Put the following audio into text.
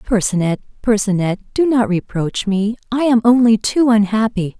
Personette, do not reproach me. I am only too unhappy.